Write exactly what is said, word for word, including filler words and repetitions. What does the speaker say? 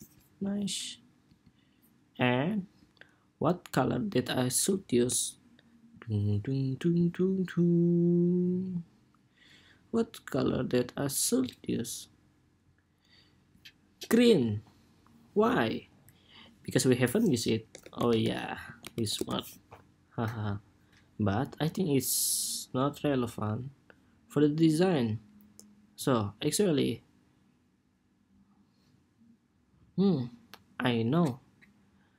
Nice. And what color that I should use? Dun, dun, dun, dun, dun. What color that I should use? Green. Why? Because we haven't used it. Oh yeah, this one. Haha. But I think it's not relevant for the design. So actually, hmm, I know.